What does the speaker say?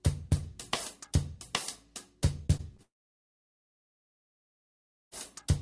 (no speech)